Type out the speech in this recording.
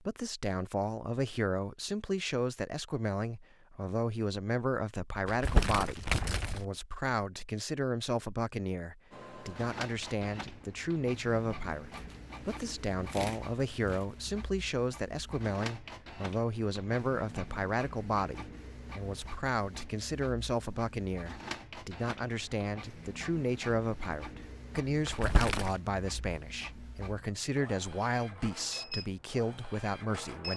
But this downfall of a hero simply shows that Esquemeling, although he was a member of the piratical body and was proud to consider himself a buccaneer, did not understand the true nature of a pirate. But this downfall of a hero simply shows that Esquemeling, although he was a member of the piratical body and was proud to consider himself a buccaneer, did not understand the true nature of a pirate. Buccaneers were outlawed by the Spanish and were considered as wild beasts to be killed without mercy when